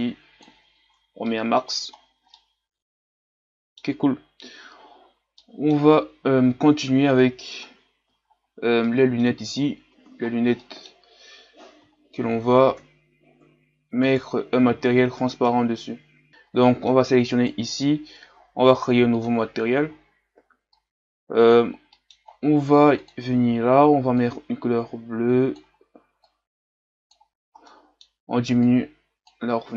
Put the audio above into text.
on met un max. Ok, cool. On va continuer avec les lunettes ici. Les lunettes que l'on va mettre un matériel transparent dessus. Donc on va sélectionner ici, on va créer un nouveau matériel. On va venir là, on va mettre une couleur bleue. On diminue la